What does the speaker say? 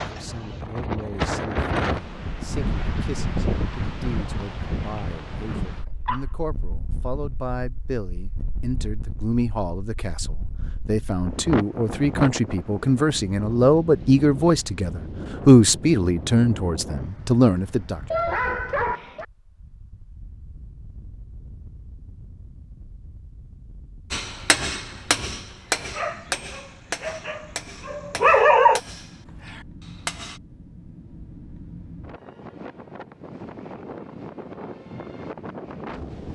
some roadway semi-final, singing kisses to the deeds were by and over. When the corporal, followed by Billy, entered the gloomy hall of the castle, they found 2 or 3 country people conversing in a low but eager voice together, who speedily turned towards them to learn if the doctor...